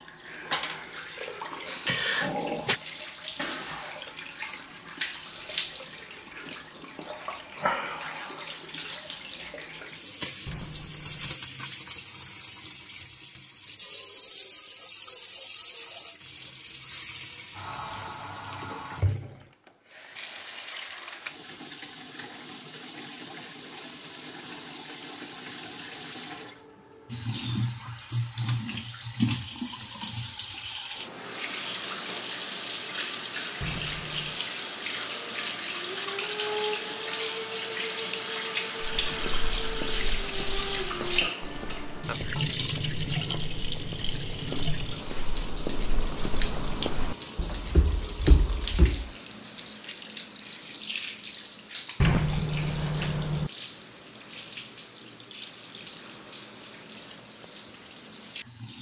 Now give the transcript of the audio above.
(no speech)